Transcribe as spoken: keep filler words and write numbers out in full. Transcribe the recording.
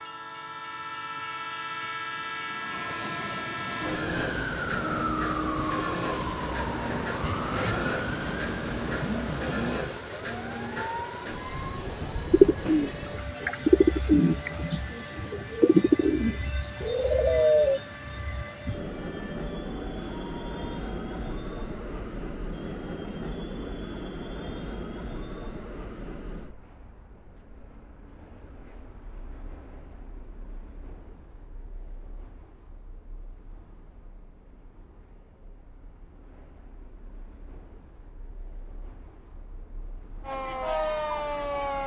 (no speech)